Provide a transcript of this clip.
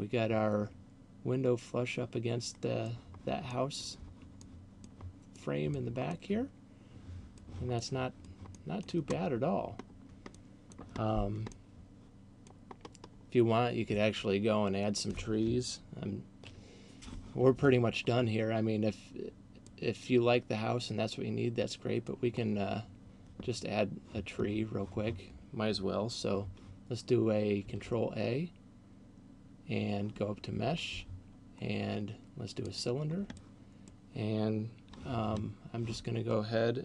We got our window flush up against that house frame in the back here, and that's not too bad at all. If you want, you could actually go and add some trees. We're pretty much done here. I mean, if you like the house and that's what you need, that's great, but we can just add a tree real quick. Might as well. So let's do a Control A and go up to Mesh, and let's do a cylinder, and I'm just going to go ahead